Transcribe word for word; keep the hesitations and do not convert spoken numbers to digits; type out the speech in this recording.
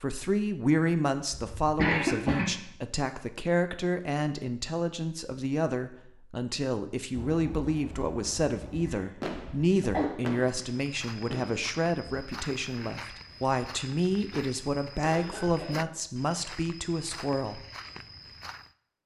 For three weary months, the followers of each attack the character and intelligence of the other, until, if you really believed what was said of either, neither, in your estimation, would have a shred of reputation left. Why, to me, it is what a bag full of nuts must be to a squirrel.